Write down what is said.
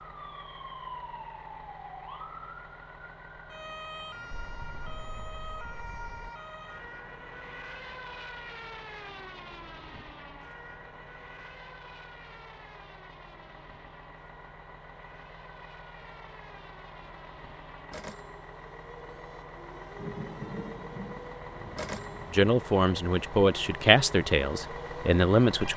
General forms in which poets should cast their tales, and the limits which